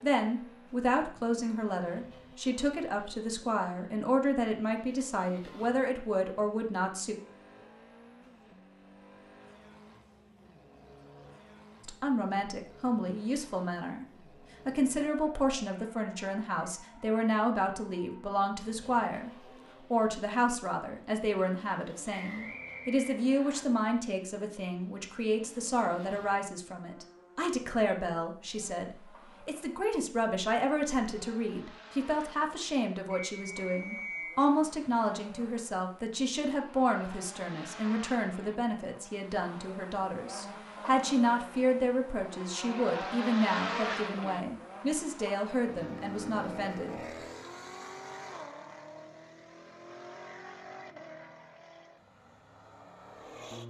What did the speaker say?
Then, without closing her letter, she took it up to the squire in order that it might be decided whether it would or would not suit. Unromantic, homely, useful manner. A considerable portion of the furniture in the house they were now about to leave belonged to the squire, or to the house rather, as they were in the habit of saying. It is the view which the mind takes of a thing which creates the sorrow that arises from it. "I declare, Belle," she said, "it's the greatest rubbish I ever attempted to read." She felt half ashamed of what she was doing, almost acknowledging to herself that she should have borne with his sternness in return for the benefits he had done to her daughters. Had she not feared their reproaches, she would, even now, have given way. Mrs. Dale heard them and was not offended.